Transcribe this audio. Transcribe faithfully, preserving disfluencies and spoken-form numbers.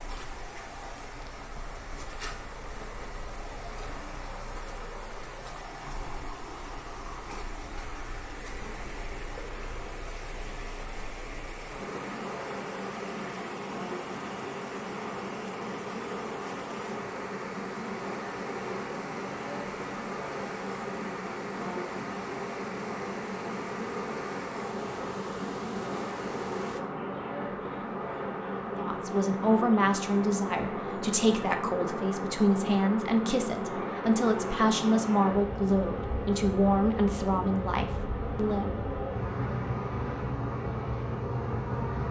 Was an overmastering desire to take that cold face between his hands and kiss it until its passionless marble glowed into warm and throbbing life. Glow.